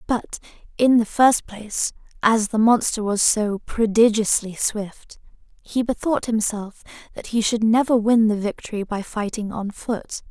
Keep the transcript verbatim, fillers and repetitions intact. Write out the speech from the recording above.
But, in the first place, as the monster was so prodigiously swift, he bethought himself that he should never win the victory by fighting on foot,